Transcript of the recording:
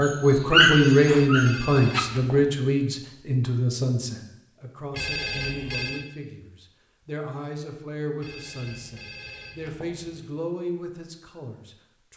With crumbling railing and planks, the bridge leads into the sunset. Across it, many lonely figures, their eyes aflare with the sunset, their faces glowing with its colors.